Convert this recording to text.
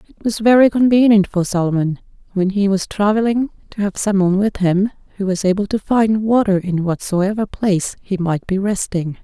It was very convenient for Solomon, when he was traveling, to have someone with him who was able to find water in whatsoever place he might be resting.